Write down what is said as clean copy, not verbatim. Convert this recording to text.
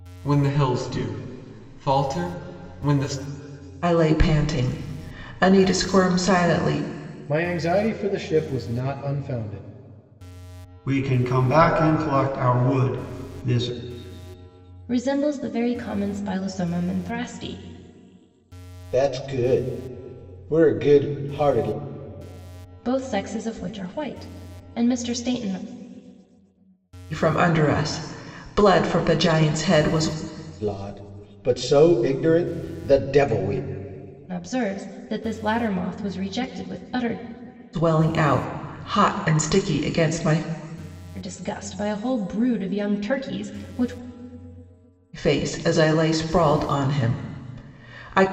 when the hills do. Falter when the... I lay panting. Anita squirmed silently. My anxiety for the ship was not unfounded. We can come back and collect our wood. This resembles the very common Spilosoma menthrasti. That's good. We're good-hearted. Both sexes of which are white. And Mr. Stainton... From under us, blood from the giant's head was... Blood, but so ignorant, the devil we... Observes that this latter moth was rejected with utter... Welling out, hot and sticky against my... Disgust by a whole brood of young turkeys, which... Face as I lay sprawled on him.